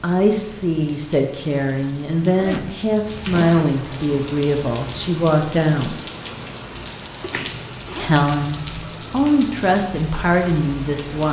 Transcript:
"I see," said Carrie, and then, half smiling to be agreeable, she walked out. "Helen, only trust and pardon me this once.